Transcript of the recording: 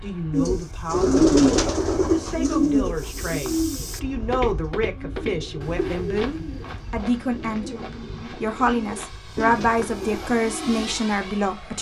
Do you know the power of the sago dealer's trade? Do you know the rick of fish in wet bamboo? A deacon entered. Your Holiness, the rabbis of the accursed nation are below.